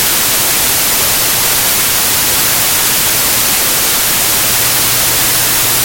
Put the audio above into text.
(no speech)